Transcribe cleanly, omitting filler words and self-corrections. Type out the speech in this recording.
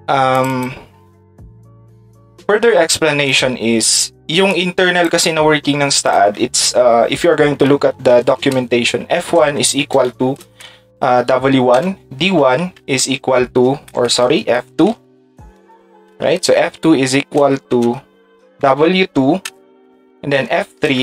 Further explanation is, yung internal kasi na working ng STAAD, it's, if you're going to look at the documentation, F1 is equal to W1, D1 is equal to, or sorry, F2, right? So F2 is equal to W2, and then F3